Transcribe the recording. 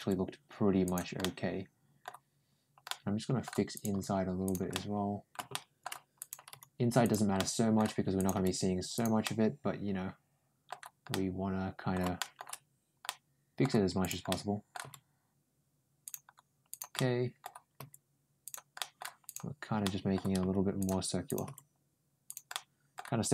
actually looked pretty much okay. I'm just going to fix inside a little bit as well. Inside doesn't matter so much because we're not going to be seeing so much of it, but you know, we want to kind of fix it as much as possible. Okay. We're kind of just making it a little bit more circular.